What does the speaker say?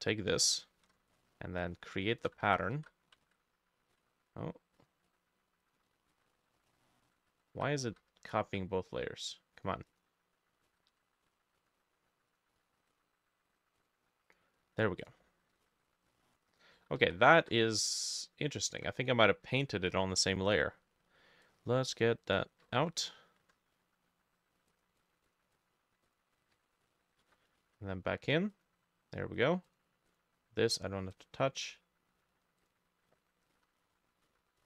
take this and then create the pattern. Oh. Why is it copying both layers? Come on. There we go. Okay, that is interesting. I think I might have painted it on the same layer. Let's get that out. And then back in. There we go. This I don't have to touch.